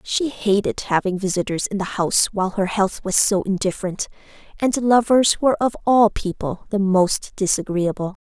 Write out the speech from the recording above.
She hated having visitors in the house while her health was so indifferent, and lovers were of all people the most disagreeable.